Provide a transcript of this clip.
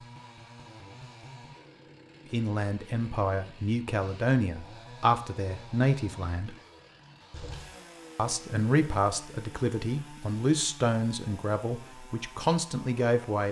Inland Empire New Caledonia after their native land, passed and repassed a declivity on loose stones and gravel which constantly gave way